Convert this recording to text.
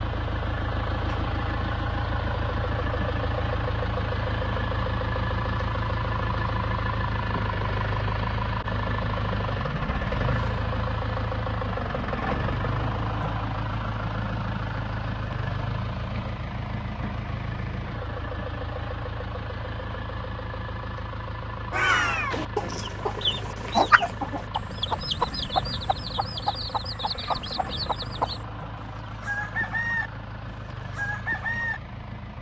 (no speech)